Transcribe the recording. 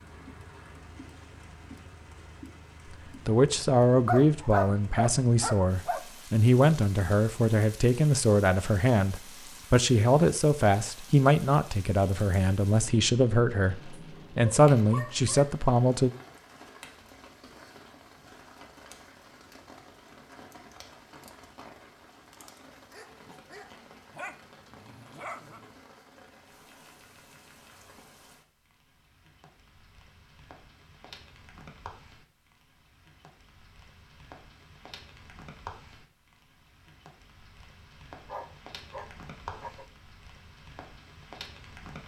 The witch Sorrow grieved Balin passingly sore, and he went unto her for to have taken the sword out of her hand. But she held it so fast, he might not take it out of her hand unless he should have hurt her. And suddenly she set the pommel to